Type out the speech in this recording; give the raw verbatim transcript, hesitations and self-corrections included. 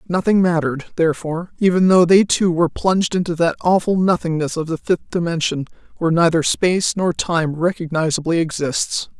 Nothing mattered, therefore, even though they too were plunged into that awful nothingness of the fifth dimension, where neither space nor time recognizably exists.